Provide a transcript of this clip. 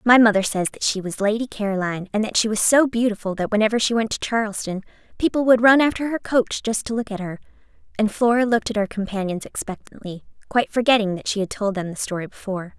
My mother says that she was Lady Caroline and that she was so beautiful that whenever she went to Charleston, people would run after her coach just to look at her. And Flora looked at her companions expectantly, quite forgetting that she had told them the story before.